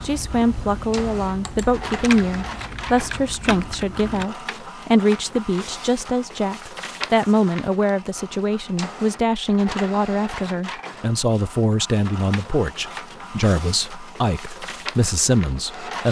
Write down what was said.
She swam pluckily along, the boat keeping near, lest her strength should give out, and reached the beach just as Jack, that moment aware of the situation, was dashing into the water after her. And saw the four standing on the porch: Jarvis, Ike, Mrs. Simmons,